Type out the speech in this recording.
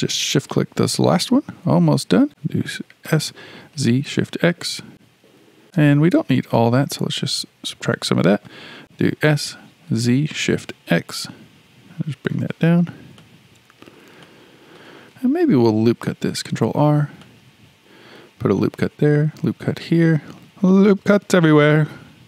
just shift click this last one. Almost done. Do S, Z, Shift X. And we don't need all that, so let's just subtract some of that. Do S, Z, Shift X. Just bring that down. And maybe we'll loop cut this. Control R. Put a loop cut there, loop cut here, loop cuts everywhere.